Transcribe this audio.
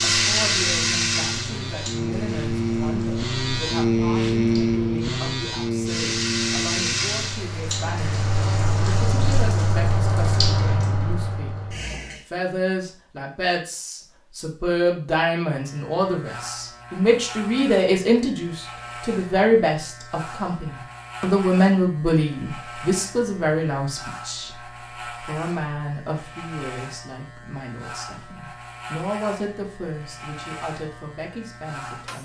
Feathers like bats, superb diamonds, and all the rest, in which the reader is introduced to the very best of company. The woman will bully you, whispers a very loud speech, for a man of few words like my Lord Stephen. Nor was it the first which he uttered for Becky's benefit.